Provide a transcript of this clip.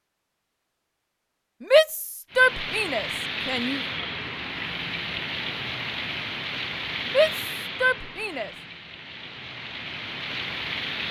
Mr. Penis, can you... Mr. Penis!